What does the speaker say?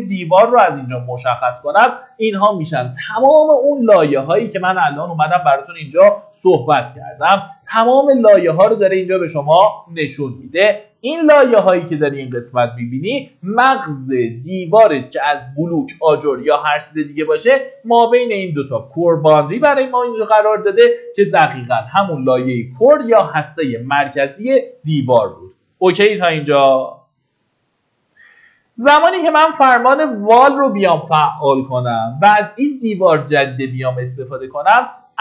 دیوار رو از اینجا مشخص کنم، اینها میشن تمام اون لایه هایی که من الان اومدم براتون اینجا صحبت کردم. تمام لایه ها رو داره اینجا به شما نشون میده. این لایه هایی که داری این قسمت میبینی مغز دیوارت که از بلوک، آجر یا هر چیز دیگه باشه ما بین این دوتا کور باندری برای ما اینجا قرار داده که دقیقاً همون لایه کور یا هسته مرکزی دیوار بود. اوکی تا اینجا؟ زمانی که من فرمان وال رو بیام فعال کنم و از این دیوار جدید بیام استفاده کنم،